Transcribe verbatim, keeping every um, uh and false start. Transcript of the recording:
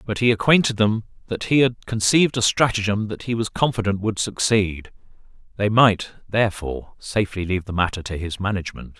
but he acquainted them that he had conceived a stratagem that he was confident would succeed. They might, therefore, safely leave the matter to his management.